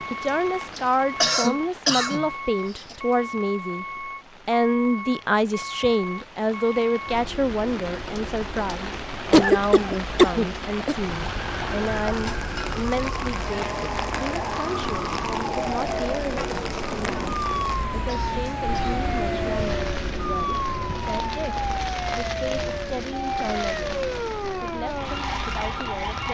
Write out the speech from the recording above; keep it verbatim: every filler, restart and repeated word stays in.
He turned scarred from his smuggle of paint towards Maisie, and the eyes strained as though they would catch her wonder and surprise. "And now you've come and seen, and I'm immensely grateful." He was conscious that he could not tear his face and laugh if the strain continued much longer. "Well," said Dick, his face steadily turned away. It left him without a word of